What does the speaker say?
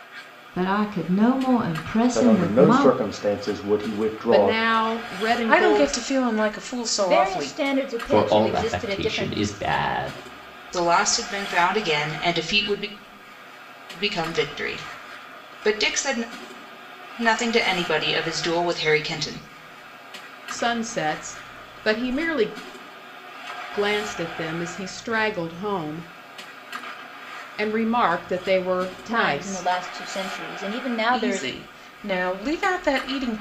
But I could no more impress him with my... But under no circumstances would he withdraw. But now, red and gold... I don't get to feeling like a fool so often. Standards of for all affectation is bad. The loss had been found again, and defeat would become victory. But Dick said nothing to anybody of his duel with Harry Kenton. Sun sets, but he merely glanced at them as he straggled home, and remarked that they were nice in the last 2 centuries, and even now they're... Now, leave out that eating